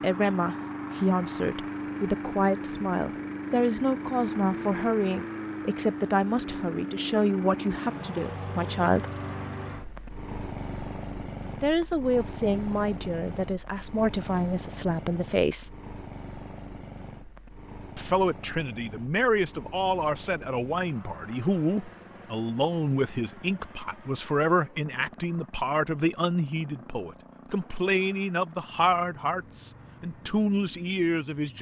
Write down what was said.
"Erema," he answered, with a quiet smile. "There is no cause now for hurrying, except that I must hurry to show you what you have to do, my child." There is a way of saying "my dear" that is as mortifying as a slap in the face. Fellow at Trinity, the merriest of all, are set at a wine party, who, alone with his ink-pot, was forever enacting the part of the unheeded poet, complaining of the hard hearts and tuneless ears of his